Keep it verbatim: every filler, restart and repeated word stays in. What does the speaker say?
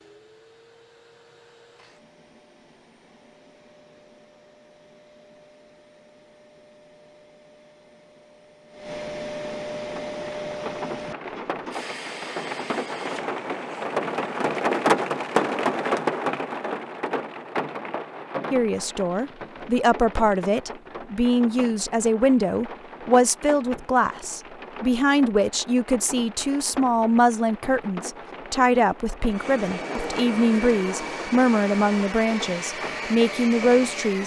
Curious door, the upper part of it, being used as a window, was filled with glass, behind which you could see two small muslin curtains tied up with pink ribbon. The evening breeze murmured among the branches, making the rose trees